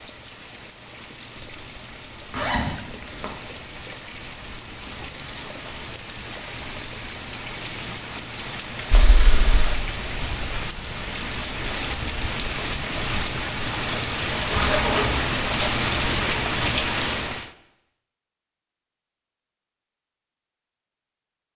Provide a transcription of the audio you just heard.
(no speech)